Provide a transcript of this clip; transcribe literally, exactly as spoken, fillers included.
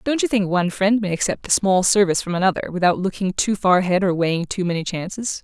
Don't you think one friend may accept a small service from another without looking too far ahead or weighing too many chances?